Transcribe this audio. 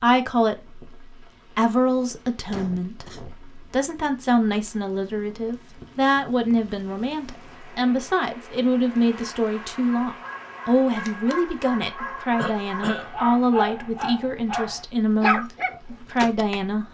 I call it Averil's Atonement. Doesn't that sound nice and alliterative? That wouldn't have been romantic. And besides, it would have made the story too long. "Oh, have you really begun it?" cried Diana, all alight with eager interest in a moment.